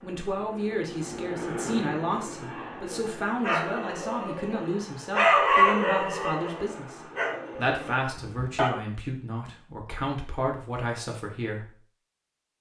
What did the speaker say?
When 12 years he scarce had seen, I lost him, but so found as well I saw he could not lose himself, but went about his father's business. That fast a virtue I impute not, or count part of what I suffer here.